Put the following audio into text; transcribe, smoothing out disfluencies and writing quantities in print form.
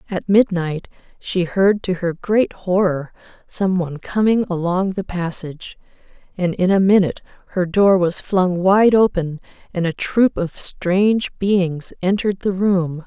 At midnight, she heard to her great horror someone coming along the passage, and in a minute her door was flung wide open, and a troop of strange beings entered the room.